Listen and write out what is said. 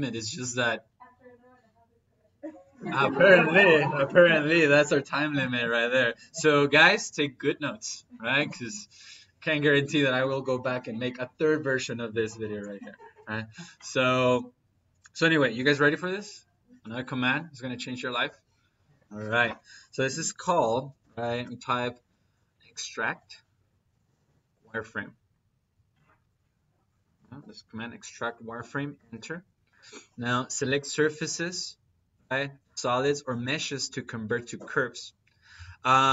It's just that apparently that's our time limit right there. So guys, take good notes, right? Because can't guarantee that I will go back and make a third version of this video right here, right? So anyway, you guys ready for this? Another command is going to change your life. All right, so this is called, right, we type extract wireframe. This command, extract wireframe, enter. Now select surfaces, right, solids or meshes to convert to curves.